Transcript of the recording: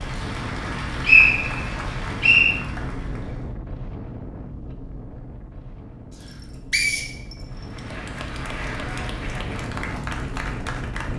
(no speech)